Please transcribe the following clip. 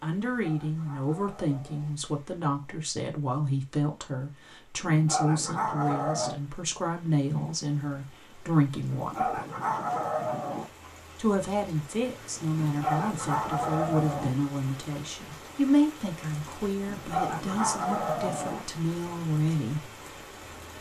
Under-eating and overthinking was what the doctor said while he felt her translucent wrist and prescribed nails in her drinking water. To have had him fixed, no matter how effectively, would have been a limitation. You may think I'm queer, but it does look different to me already.